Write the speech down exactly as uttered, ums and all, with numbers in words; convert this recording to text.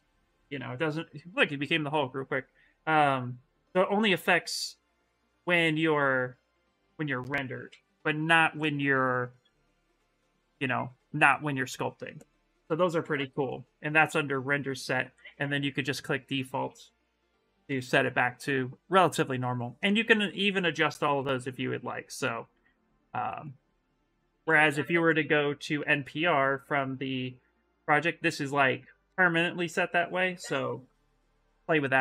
you know, it doesn't look. He became the Hulk real quick. Um, so it only affects when you're when you're rendered, but not when you're, you know, not when you're sculpting. So those are pretty cool, and that's under render set, and then you could just click defaults to set it back to relatively normal, and you can even adjust all of those if you would like. So, um, whereas if you were to go to N P R from the project, this is like permanently set that way. So play with that.